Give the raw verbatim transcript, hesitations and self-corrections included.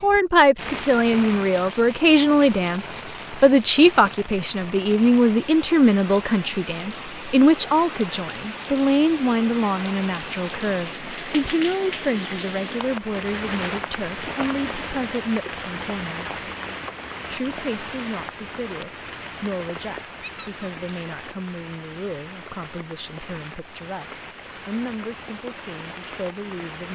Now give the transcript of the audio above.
Hornpipes, cotillions, and reels were occasionally danced, but the chief occupation of the evening was the interminable country dance, in which all could join. The lanes wind along in a natural curve, continually fringed with irregular borders of native turf, and lead to pleasant nooks and corners. True taste is not fastidious, nor rejects, because they may not come within the rule of composition pure and picturesque, unnumbered simple scenes which fill the leaves of